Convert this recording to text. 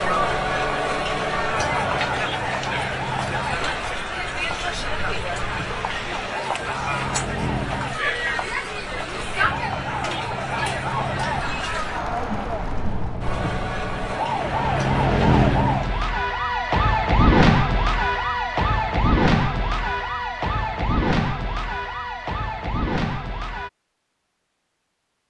(no speech)